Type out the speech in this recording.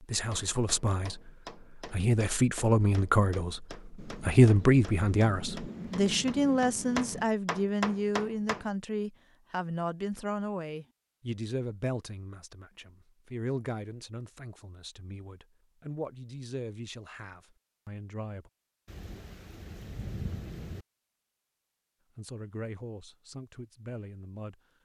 This house is full of spies. I hear their feet follow me in the corridors. I hear them breathe behind the arras. The shooting lessons I've given you in the country have not been thrown away. You deserve a belting, Master Matcham, for your ill guidance and unthankfulness to Mewood. And what you deserve you shall have. I am Dryable. And saw a grey horse sunk to its belly in the mud,